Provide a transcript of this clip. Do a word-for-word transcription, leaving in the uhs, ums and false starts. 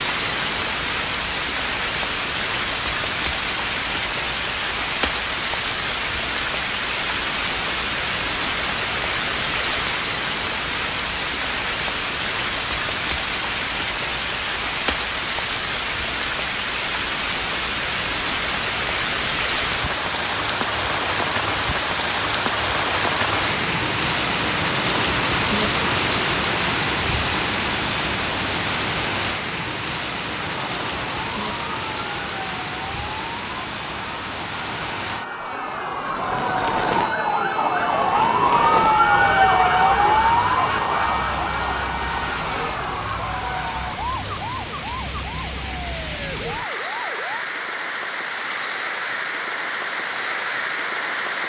(no speech)